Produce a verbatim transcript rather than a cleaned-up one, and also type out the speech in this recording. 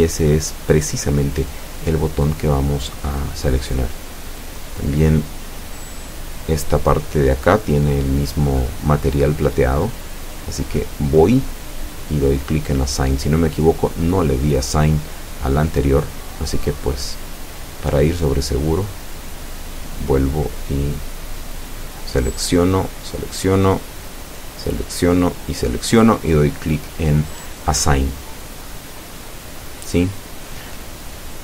ese es precisamente el botón que vamos a seleccionar. También esta parte de acá tiene el mismo material plateado, así que voy y doy clic en Assign. Si no me equivoco, no le di Assign al anterior, así que pues para ir sobre seguro vuelvo y selecciono, selecciono, selecciono y selecciono y doy clic en Assign. ¿Sí?